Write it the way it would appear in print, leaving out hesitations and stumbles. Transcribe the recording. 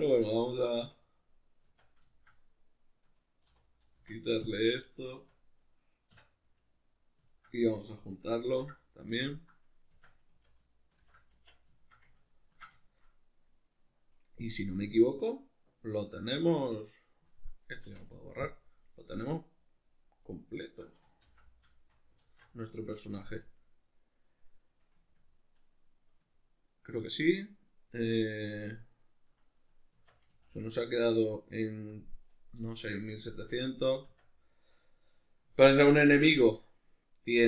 Bueno, vamos a quitarle esto y vamos a juntarlo también. Y si no me equivoco, lo tenemos... Esto ya lo puedo borrar. Lo tenemos completo. Nuestro personaje. Creo que sí. Se nos ha quedado en... no sé, 1700. Para ser un enemigo